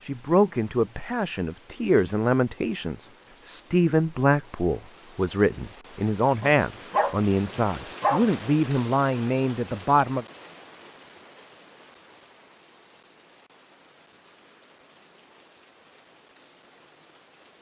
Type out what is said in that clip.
She broke into a passion of tears and lamentations. Stephen Blackpool was written in his own hand on the inside. I wouldn't leave him lying maimed at the bottom of...